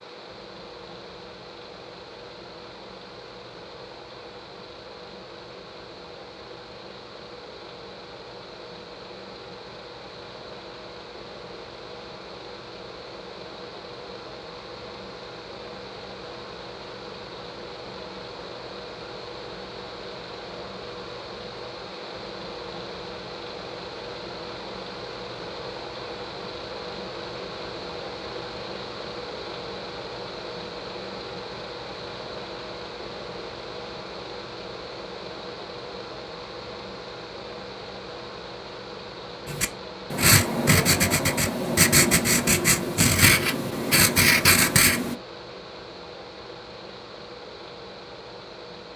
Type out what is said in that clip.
(no speech)